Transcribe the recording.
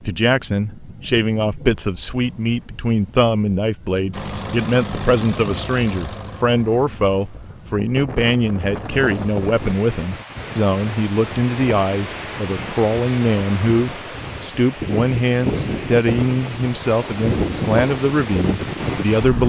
To Jackson, shaving off bits of sweet meat between thumb and knife blade, it meant the presence of a stranger, friend or foe, for he knew Banion had carried no weapon with him. Zone, he looked into the eyes of a crawling man who, stooped, one hand steadying himself against the slant of the ravine, the other below.